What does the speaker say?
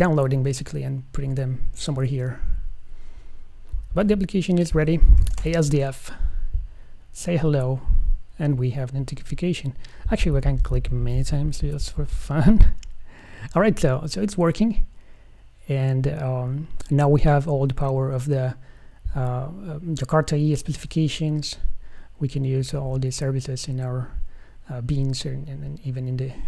downloading basically and putting them somewhere here. But the application is ready. ASDF, say hello, and we have notification. Actually, we can click many times just for fun. All right, so it's working, and now we have all the power of the Jakarta EA specifications. We can use all these services in our beans and even in the